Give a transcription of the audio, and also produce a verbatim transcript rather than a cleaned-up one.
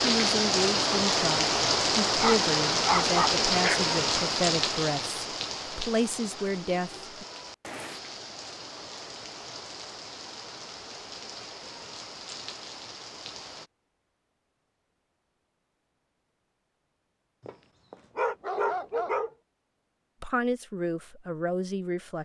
He was engaged in thought. He quivered as at the passage of prophetic breaths, places where death upon its roof, a rosy reflection.